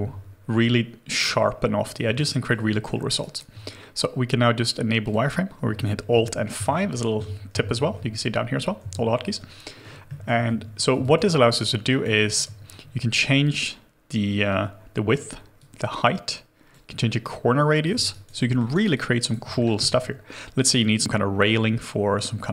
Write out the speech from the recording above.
really sharpen off the edges and create really cool results. So we can now just enable wireframe, or we can hit Alt and 5 as a little tip as well. You can see down here as well, all the hotkeys. And so what this allows us to do is you can change the width, the height, you can change the corner radius. So you can really create some cool stuff here. Let's say you need some kind of railing for some kind